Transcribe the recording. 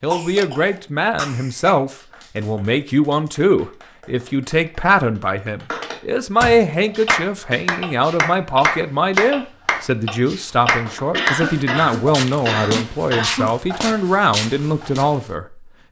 He'll be a great man himself, and will make you one too, if you take pattern by him. Is my handkerchief hanging out of my pocket, my dear?" said the Jew, stopping short. As if he did not well know how to employ himself, he turned round and looked at Oliver.